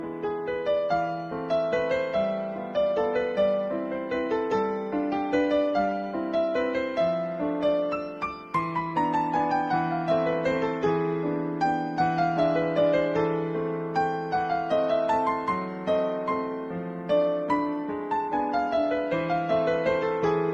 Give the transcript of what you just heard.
(no speech)